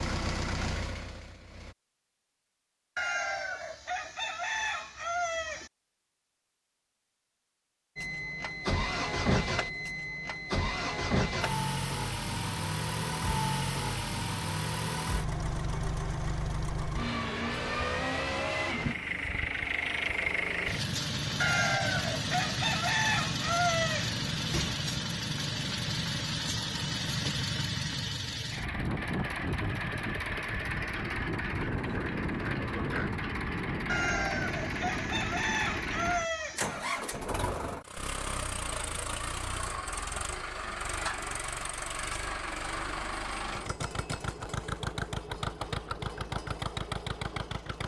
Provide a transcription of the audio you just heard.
(no speech)